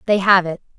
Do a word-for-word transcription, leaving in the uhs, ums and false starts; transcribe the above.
They have it.